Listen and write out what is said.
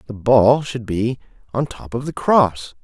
The ball should be on top of the cross.